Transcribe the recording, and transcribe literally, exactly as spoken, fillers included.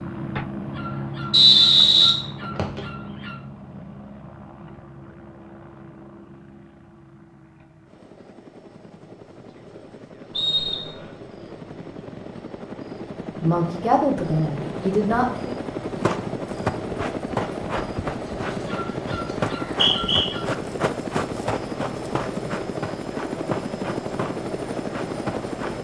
The monkey gathered the banana. He did not...